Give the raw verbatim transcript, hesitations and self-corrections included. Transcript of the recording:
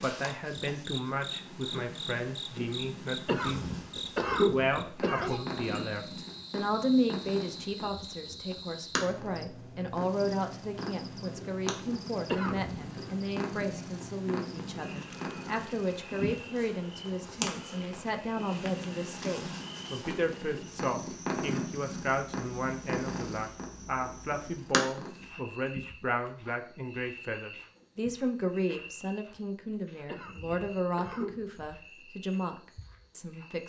but I had been too much with my friend Jimmy not to be well upon the alert. Then Al-Damigh bade his chief officers take horse forthright, and all rode out to the camp, whence Gharib came forth and met him, and they embraced and saluted each other. After which Gharib carried him to his tents, and they sat down on beds of estate. When Peter first saw him he was crouched on one end of the log, a fluffy ball of reddish brown, black, and grey feathers. These from Gharib, son of King Kundamir, lord of Iraq and Cufa, to Jamak, some fixed